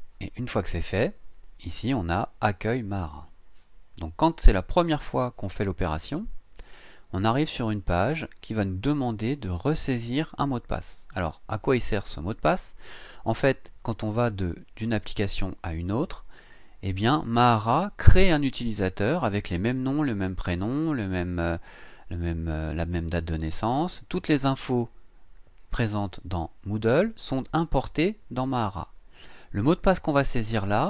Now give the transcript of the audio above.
Et une fois que c'est fait, ici on a accueil marre. Donc quand c'est la première fois qu'on fait l'opération, on arrive sur une page qui va nous demander de ressaisir un mot de passe. Alors à quoi il sert ce mot de passe? En fait, quand on va d'une application à une autre, eh bien Mahara crée un utilisateur avec les mêmes noms, le même prénom, la même date de naissance. Toutes les infos présentes dans Moodle sont importées dans Mahara. Le mot de passe qu'on va saisir là,